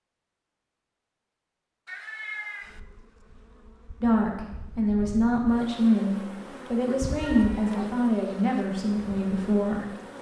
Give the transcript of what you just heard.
Dark, and there was not much wind, but it was raining as I thought I had never seen it rain before.